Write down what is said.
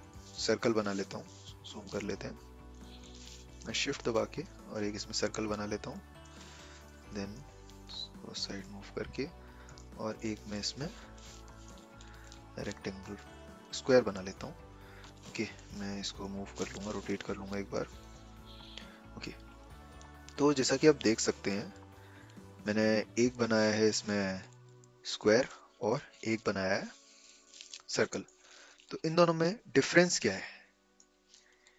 Circle बना लेता हूँ, जूम कर लेते हैं। मैं शिफ्ट दबा के और एक इसमें सर्कल बना लेता हूँ, देन साइड मूव करके और एक मैं इसमें रेक्टेंगल स्क्वायर बना लेता हूँ। ओके, मैं इसको मूव कर लूँगा, रोटेट कर लूँगा एक बार। ओके, तो जैसा कि आप देख सकते हैं मैंने एक बनाया है इसमें स्क्वायर और एक बनाया है सर्कल। तो इन दोनों में डिफरेंस क्या है?